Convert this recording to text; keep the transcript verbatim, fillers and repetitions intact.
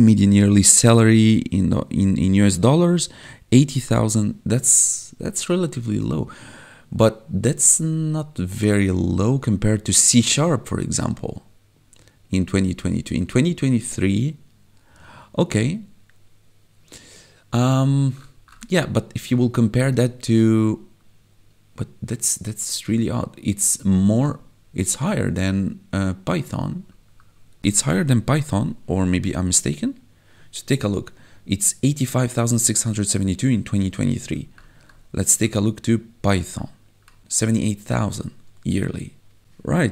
median yearly salary in in, in U S dollars, eighty thousand. That's that's relatively low, but that's not very low compared to C Sharp, for example, in twenty twenty-two. In twenty twenty-three, okay. Um, yeah, but if you will compare that to, but that's that's really odd. It's more, it's higher than uh, Python. It's higher than Python, or maybe I'm mistaken. So take a look. It's eighty-five thousand six hundred seventy-two in twenty twenty-three. Let's take a look to Python. seventy-eight thousand yearly. Right.